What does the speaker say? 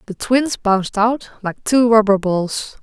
The twins bounced out like 2 rubber balls.